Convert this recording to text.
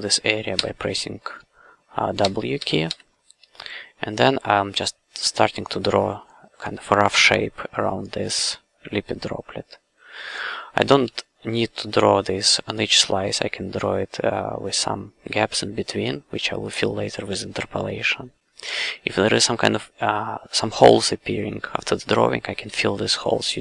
this area by pressing W key, and then I'm just starting to draw kind of a rough shape around this lipid droplet. I don't need to draw this on each slice. I can draw it with some gaps in between, which I will fill later with interpolation. If there is some kind of some holes appearing after the drawing, I can fill these holes